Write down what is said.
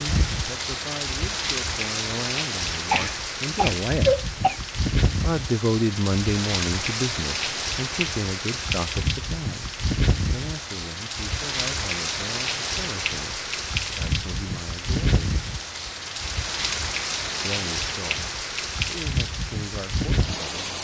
Petrified wood going around in New York. Into a laugh. I've devoted Monday morning to business and took in a good stock of supplies. And after lunch we set out on the trail to Saratoga. About 20 miles away. Lonnie saw. We had to change our course, brother.